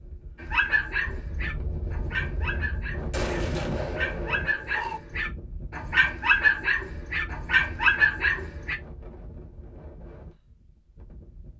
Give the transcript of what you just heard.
(no speech)